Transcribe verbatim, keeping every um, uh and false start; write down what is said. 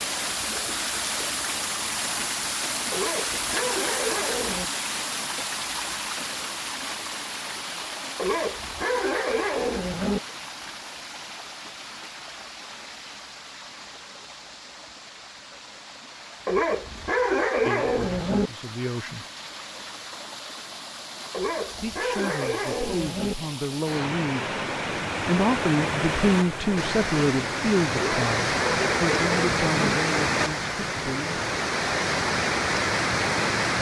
Of the ocean. Deep shadows diffuse upon their lower reeds, and often between two separated fields of cloud, were guided by a veil of unspeakable